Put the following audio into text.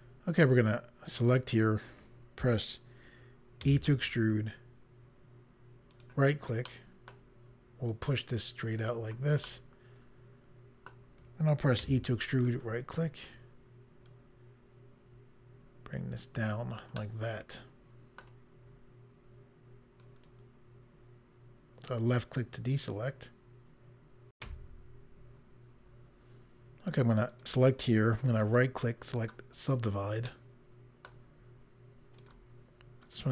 Okay, we're gonna select here, press E to extrude, right click. We'll push this straight out like this. And I'll press E to extrude, right click. Bring this down like that. So I left click to deselect. Okay, I'm going to select here. I'm going to right click, select subdivide.